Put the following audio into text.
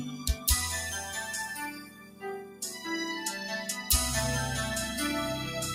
(no speech)